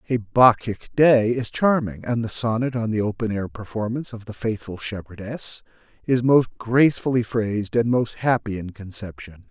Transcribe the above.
A Bacchic day is charming, and the sonnet on the open-air performance of the Faithful Shepherdess is most gracefully phrased and most happy in conception.